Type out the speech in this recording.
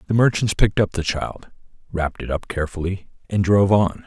The merchants picked up the child, wrapped it up carefully, and drove on.